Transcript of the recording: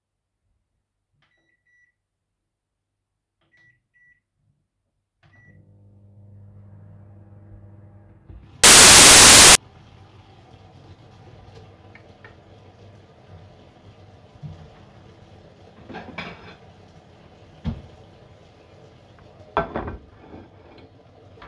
(no speech)